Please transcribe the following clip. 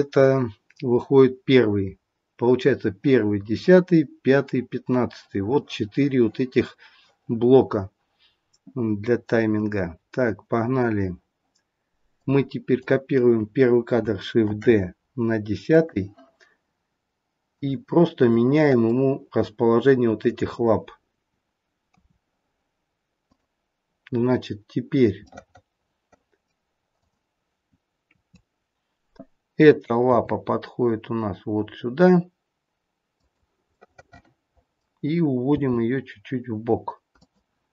это выходит первый. Получается 1, 10, 5, 15. Вот 4 вот этих блока для тайминга. Так, погнали. Мы теперь копируем первый кадр Shift-D на 10 и просто меняем ему расположение вот этих лап. Значит, теперь эта лапа подходит у нас вот сюда. И уводим ее чуть-чуть в бок.